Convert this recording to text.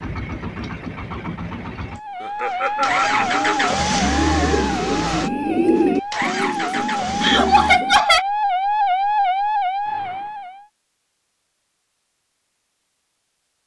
(no speech)